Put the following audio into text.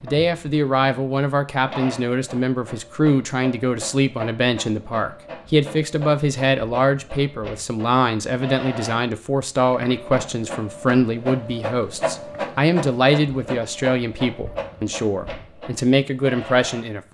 The day after the arrival, one of our captains noticed a member of his crew trying to go to sleep on a bench in the park. He had fixed above his head a large paper with some lines evidently designed to forestall any questions from friendly would-be hosts. I am delighted with the Australian people, and sure, and to make a good impression in a